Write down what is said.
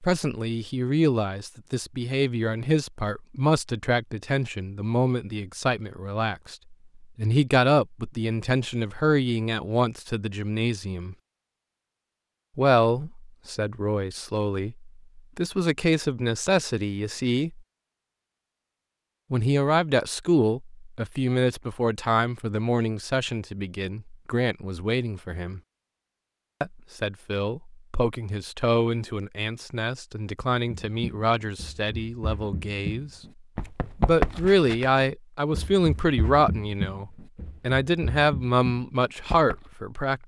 Presently he realized that this behavior on his part must attract attention the moment the excitement relaxed, and he got up with the intention of hurrying at once to the gymnasium. "Well," said Roy slowly, "this was a case of necessity, you see." When he arrived at school, a few minutes before time for the morning session to begin, Grant was waiting for him. Said Phil, poking his toe into an ant's nest and declining to meet Roger's steady, level gaze. "But really, I was feeling pretty rotten, you know, and I didn't have much heart for practice."